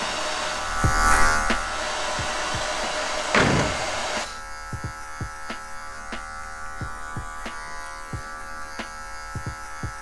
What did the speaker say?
(no speech)